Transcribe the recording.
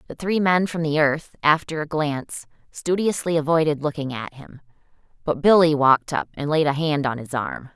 The three men from the earth, after a glance, studiously avoided looking at him. But Billy walked up and laid a hand on his arm.